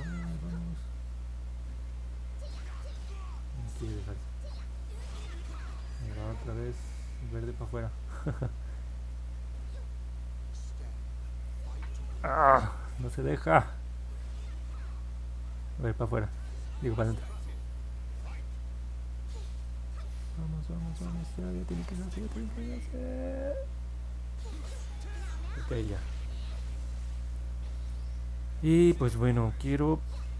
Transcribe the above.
Sí, mira, otra vez verde para afuera. ¡Ah! No se deja. A ver, para afuera. Digo, para adentro. Vamos. Ya tiene que hacer. Ok, ya. Y pues bueno, quiero